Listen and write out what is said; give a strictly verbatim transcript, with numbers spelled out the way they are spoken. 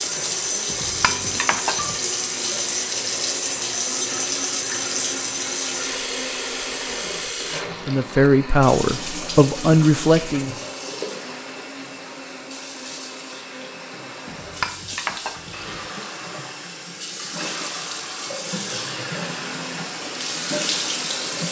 And the very power of unreflecting.